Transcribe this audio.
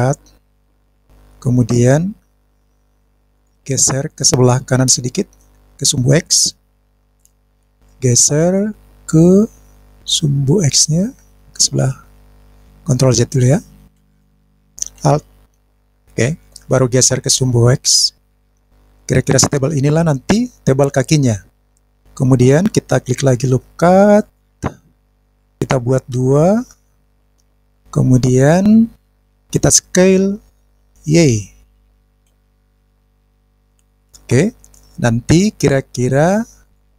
kemudian geser ke sebelah kanan sedikit ke sumbu X, geser ke sumbu X nya ke sebelah, Ctrl Z dulu ya, Alt, oke, baru geser ke sumbu X, kira-kira setebal inilah nanti tebal kakinya. Kemudian kita klik lagi loop cut, kita buat 2, kemudian kita scale Y. Oke, nanti kira-kira